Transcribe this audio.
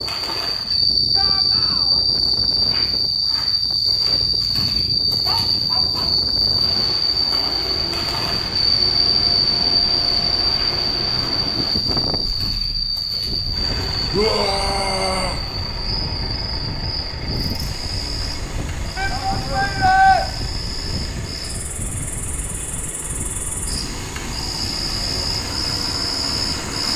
(no speech)